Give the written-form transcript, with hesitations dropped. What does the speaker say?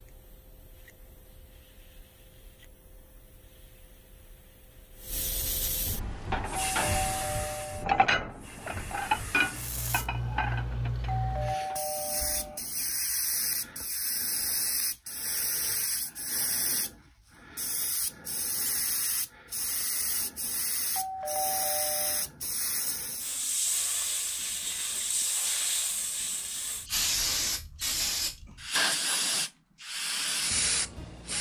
(no speech)